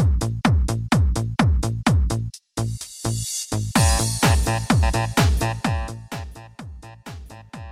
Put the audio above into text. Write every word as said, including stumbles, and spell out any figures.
(no speech)